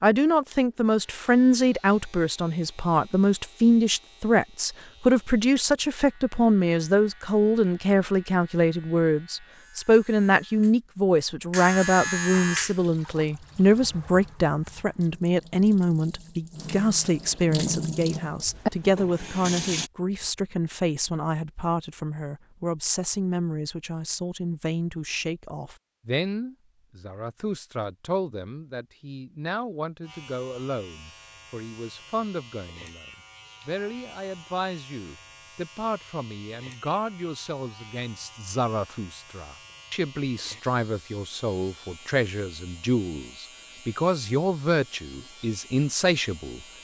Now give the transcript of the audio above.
I do not think the most frenzied outburst on his part, the most fiendish threats, could have produced such effect upon me as those cold and carefully calculated words, spoken in that unique voice which rang about the room sibilantly. Nervous breakdown threatened me at any moment. The ghastly experience at the gatehouse, together with Carnetta's grief-stricken face when I had parted from her, were obsessing memories which I sought in vain to shake off. Then Zarathustra told them that he now wanted to go alone, for he was fond of going alone. Verily, I advise you, depart from me and guard yourselves against Zarathustra. Insatiably striveth your soul for treasures and jewels, because your virtue is insatiable